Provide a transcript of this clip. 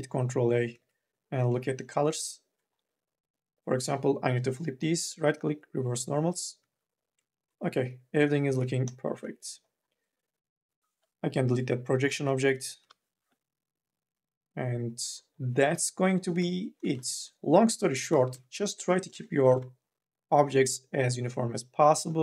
Ctrl A and look at the colors. For example, I need to flip these, right click, reverse normals. Okay, everything is looking perfect. I can delete that projection object. And that's going to be it. Long story short, just try to keep your objects as uniform as possible.